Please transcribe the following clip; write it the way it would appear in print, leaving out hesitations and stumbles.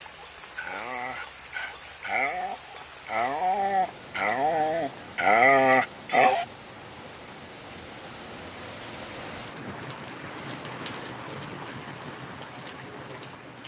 (no speech)